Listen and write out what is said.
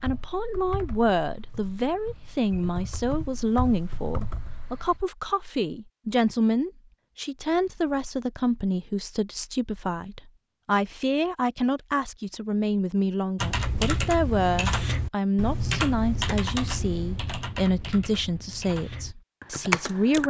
And upon my word, the very thing my soul was longing for, a cup of coffee. Gentlemen," she turned to the rest of the company, who stood stupefied, "I fear I cannot ask you to remain with me longer. What if there were? I am not tonight, as you see, in a condition to say it." Seats rearranged